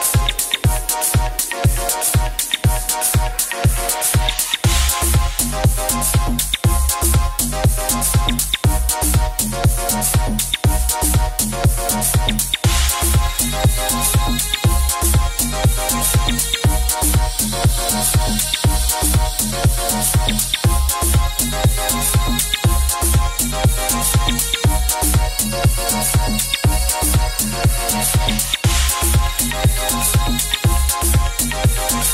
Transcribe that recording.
(no speech)